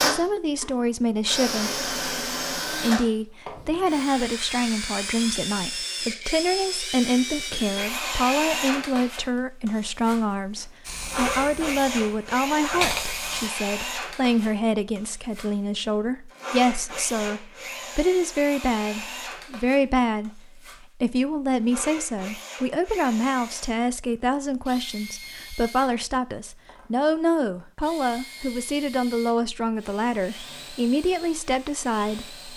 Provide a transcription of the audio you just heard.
Some of these stories made us shiver. Indeed, they had a habit of straying into our dreams at night. With tenderness and infant care, Paula enveloped her in her strong arms. "I already love you with all my heart," she said, laying her head against Catalina's shoulder. "Yes, sir, but it is very bad, if you will let me say so." We opened our mouths to ask 1,000 questions, but Father stopped us. No. Paula, who was seated on the lowest rung of the ladder, immediately stepped aside